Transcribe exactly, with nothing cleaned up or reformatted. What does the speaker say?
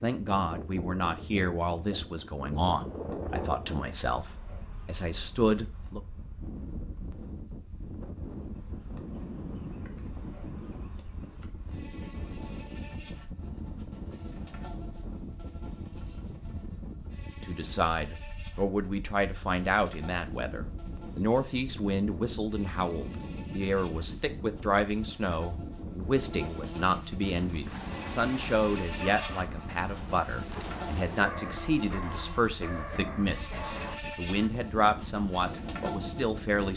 Thank God we were not here while this was going on, I thought to myself, as I stood looking. To decide, or would we try to find out in that weather? The northeast wind whistled and howled. The air was thick with driving snow, and Wisting was not to be envied. The sun showed as yet like a pat of butter, and had not succeeded in dispersing the thick mists. The wind had dropped somewhat, but was still fairly